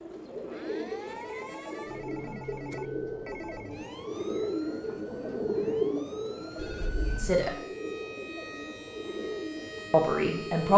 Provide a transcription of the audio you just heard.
robbery and